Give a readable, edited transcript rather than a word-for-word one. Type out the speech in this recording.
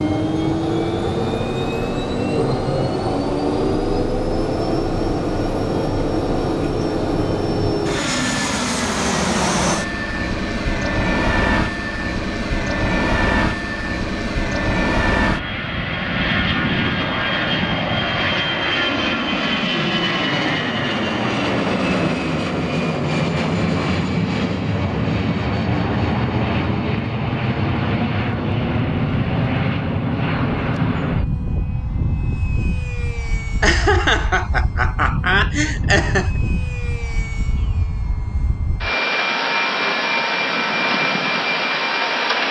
(no speech)